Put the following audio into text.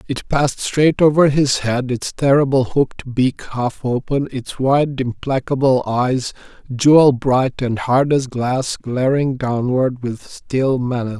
It passed straight over his head, its terrible hooked beak half open, its wide, implacable eyes, jewel-bright and hard as glass, glaring downward with still menace.